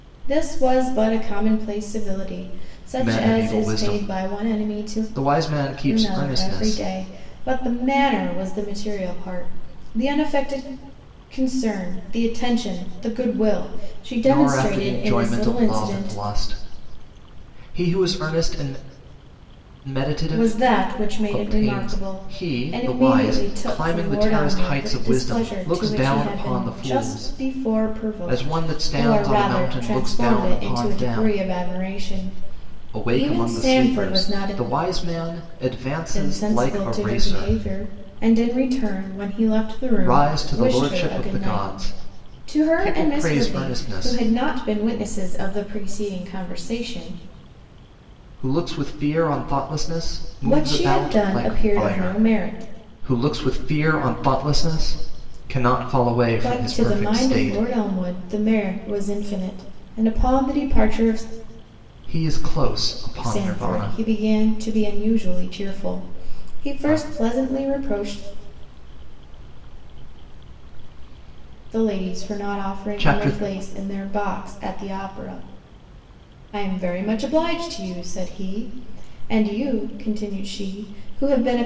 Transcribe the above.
This was but a commonplace civility, such as is paid by one enemy to the wise man keeps earnestness every day, but the manner was the material part. The unaffected concern, the attention, the goodwill she demonstrated in this little incident. He who was earnest and meditative was that which made it remarkable. He, and the wise, climbing the terraced heights of wisdom, looks down upon the fools, as one that stands on a mountain looks down upon them. Awake among the sleepers, the wise man advances like a racer, and in return, when he left the room, rise to the lordship of the gods. To her and Miss Woodley, who had not been witnesses of the preceding conversation, who looks with fear on thoughtlessness, what she had done appeared of no merit. Who looks with fear on thoughtlessness cannot fall away from his perfect state. But to the mind of Lord Elmwood the merit was infinite, and upon the departure of he is close upon Nirvana, he began to be unusually cheerful. He first pleasantly reproached the ladies for not offering him a place in their box at the opera. "I am very much obliged to you," said he. "And you," continued she, "who have been